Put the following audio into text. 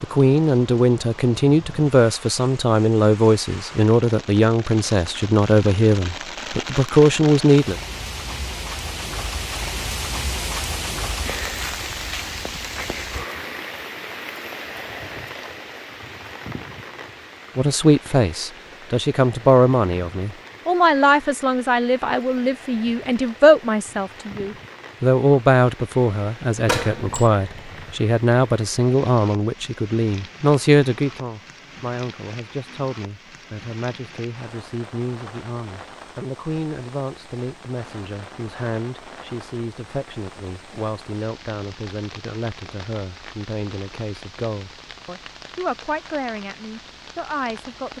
The Queen and De Winter continued to converse for some time in low voices, in order that the young princess should not overhear them, but the precaution was needless. What a sweet face. Does she come to borrow money of me? All my life, as long as I live, I will live for you and devote myself to you. Though all bowed before her, as etiquette required, she had now but a single arm on which she could lean. Monsieur de Guiton, my uncle, has just told me that Her Majesty had received news of the army, and the Queen advanced to meet the messenger, whose hand she seized affectionately, whilst he knelt down and presented a letter to her, contained in a case of gold. You are quite glaring at me. Your eyes have got the